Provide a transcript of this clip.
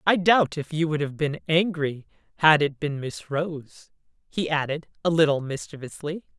I doubt if you would have been angry had it been Miss Rose," he added, a little mischievously.